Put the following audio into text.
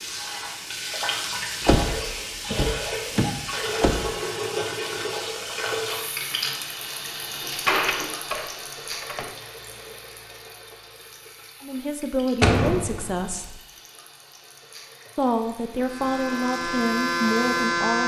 And in his ability to win success, saw that their father loved him more than all